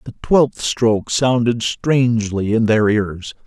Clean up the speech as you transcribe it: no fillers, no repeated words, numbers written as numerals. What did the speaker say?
The 12th stroke sounded strangely in their ears.